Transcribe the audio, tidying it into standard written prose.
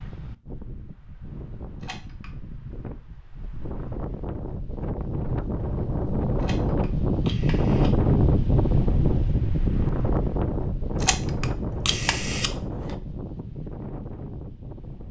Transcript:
(no speech)